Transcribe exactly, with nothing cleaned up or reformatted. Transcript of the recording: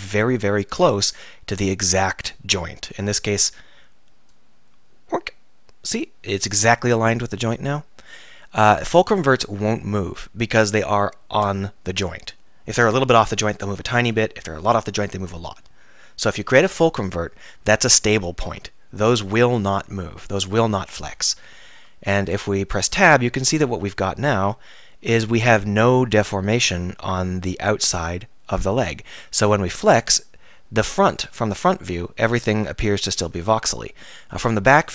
very, very close to the exact joint. In this case, see, it's exactly aligned with the joint now. Uh, fulcrum verts won't move because they are on the joint. If they're a little bit off the joint, they'll move a tiny bit. If they're a lot off the joint, they move a lot. So if you create a fulcrum vert, that's a stable point. Those will not move. Those will not flex. And if we press tab, you can see that what we've got now is we have no deformation on the outside of the leg. So when we flex, the front, from the front view, everything appears to still be voxely. Uh, from the back